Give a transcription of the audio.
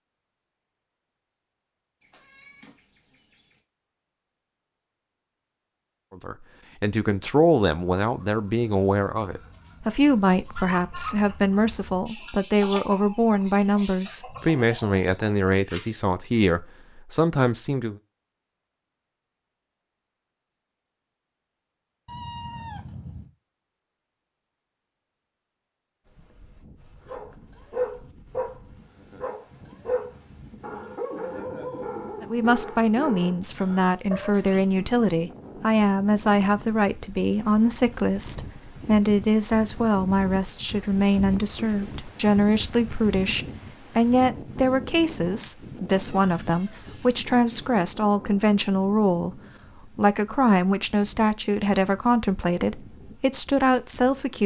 and to control them without their being aware of it. A few might, perhaps, have been merciful, but they were overborne by numbers. Freemasonry, at any rate, as he saw it here, sometimes seemed to... We must by no means from that infer their inutility. I am, as I have the right to be, on the sick list, and it is as well my rest should remain undisturbed, generously prudish, and yet there were cases, this one of them, which transgressed all conventional rule. Like a crime which no statute had ever contemplated, it stood out self-accusing